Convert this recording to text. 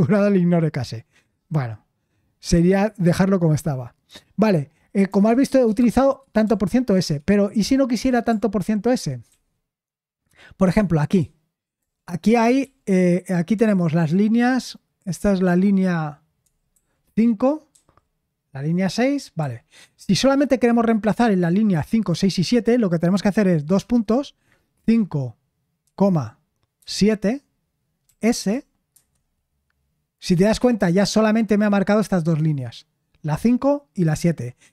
Una del ignore case. Bueno, sería dejarlo como estaba. Vale, como has visto he utilizado tanto por ciento S, pero ¿y si no quisiera tanto por ciento S? Por ejemplo, aquí tenemos las líneas. Esta es la línea 5, la línea 6, vale. Si solamente queremos reemplazar en la línea 5, 6 y 7, lo que tenemos que hacer es 2 puntos, 5,7 S. Si te das cuenta, ya solamente me ha marcado estas dos líneas, la 5 y la 7.